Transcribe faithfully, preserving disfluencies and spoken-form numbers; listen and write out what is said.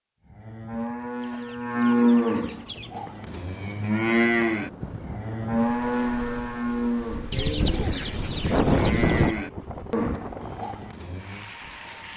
(no speech)